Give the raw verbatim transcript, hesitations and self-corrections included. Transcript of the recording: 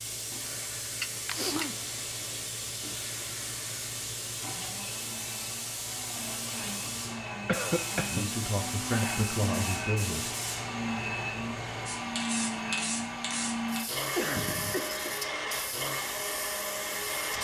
Once you talk to French, which one are you close with?